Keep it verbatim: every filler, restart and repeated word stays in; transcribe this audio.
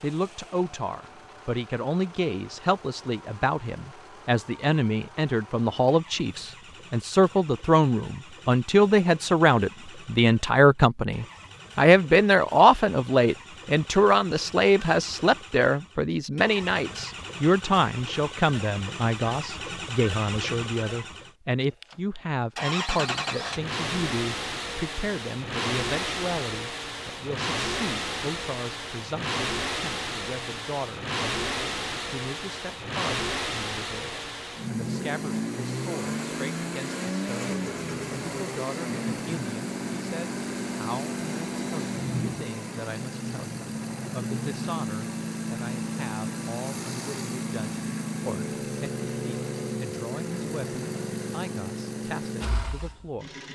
He looked to Otar, but he could only gaze helplessly about him as the enemy entered from the Hall of Chiefs and circled the throne room until they had surrounded the entire company. I have been there often of late, and Turon the slave has slept there for these many nights. Your time shall come then, Aigos, Gehan assured the other, and if you have any parties that think as you do, prepare them for the eventuality that will succeed Otar's presumptuous attempt to wed the daughter of who moved a step farther into the door, and the scabbard of his sword straight against the stone. The daughter of an Indian, he said, how can I tell you the things that I must tell you of the dishonor that I have all unwittingly done? Or, technically, in drawing his weapon, Aigos cast it to the floor.